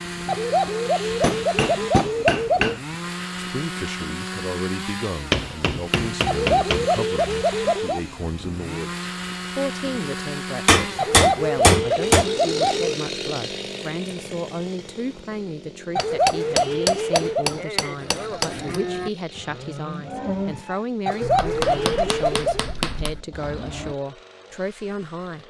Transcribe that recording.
Spring fisheries had already begun, and the melting snow was covering the acorns in the woods. 14 returned breakfast. Well, I don't think you will shed much blood. Brandon saw only two plainly the truth that he had really seen all the time, but to which he had shut his eyes, and throwing Mary's coat over his shoulders, prepared to go ashore. Trophy on high,